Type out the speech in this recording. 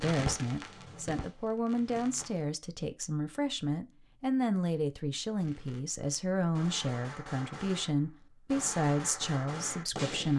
embarrassment, sent the poor woman downstairs to take some refreshment, and then laid a 3-shilling piece as her own share of the contribution, besides Charles' subscription